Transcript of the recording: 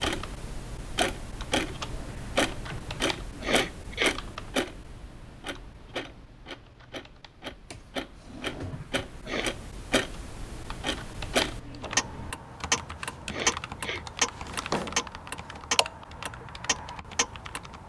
(no speech)